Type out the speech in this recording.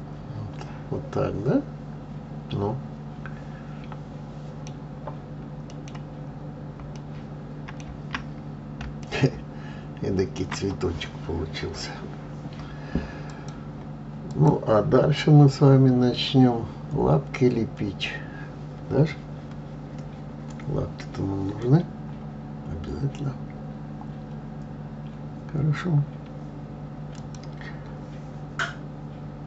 Вот так, да? Ну. Эдакий цветочек получился. Ну, а дальше мы с вами начнем лапки лепить. Дальше лапки-то нам нужны. Обязательно. Хорошо.